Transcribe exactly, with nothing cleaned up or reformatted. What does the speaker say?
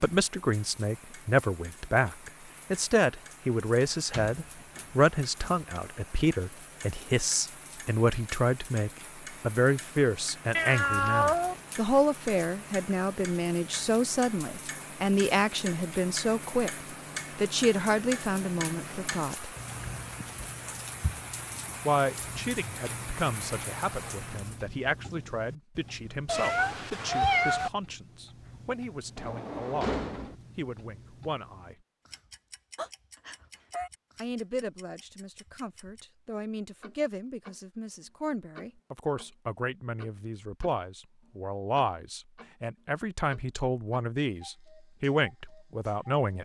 But Mister Greensnake never winked back. Instead, he would raise his head, run his tongue out at Peter, and hiss in what he tried to make a very fierce and angry manner. The whole affair had now been managed so suddenly, and the action had been so quick, that she had hardly found a moment for thought. Why, cheating had become such a habit with him that he actually tried to cheat himself, to cheat his conscience. When he was telling a lie, he would wink one eye. I ain't a bit obliged to Mister Comfort, though I mean to forgive him because of Missus Cornberry. Of course, a great many of these replies were lies, and every time he told one of these, he winked without knowing it.